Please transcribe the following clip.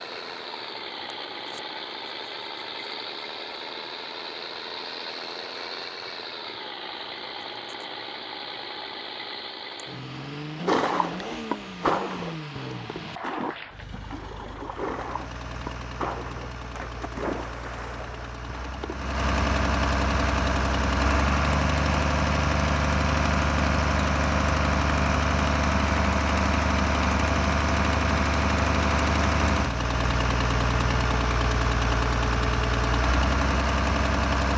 (no speech)